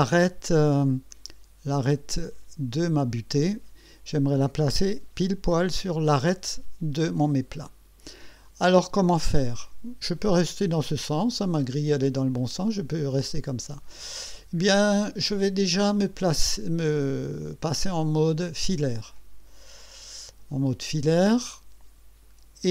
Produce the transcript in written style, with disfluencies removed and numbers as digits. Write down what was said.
L'arête de ma butée, j'aimerais la placer pile poil sur l'arête de mon méplat. Alors comment faire? Je peux rester dans ce sens, ma grille elle est dans le bon sens, je peux rester comme ça. Eh bien, je vais déjà me passer en mode filaire. En mode filaire.